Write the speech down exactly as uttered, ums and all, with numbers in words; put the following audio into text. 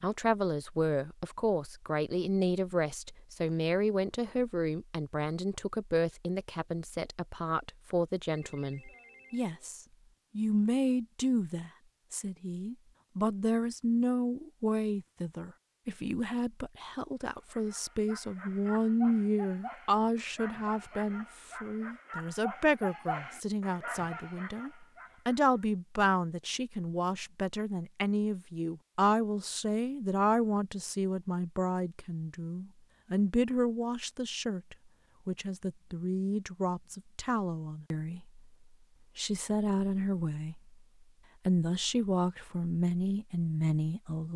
Our travellers were, of course, greatly in need of rest, so Mary went to her room and Brandon took a berth in the cabin set apart for the gentlemen. "Yes, you may do that," said he, "but there is no way thither. If you had but held out for the space of one year, I should have been free. There is a beggar girl sitting outside the window, and I'll be bound that she can wash better than any of you. I will say that I want to see what my bride can do, and bid her wash the shirt which has the three drops of tallow on it." She set out on her way, and thus she walked for many and many a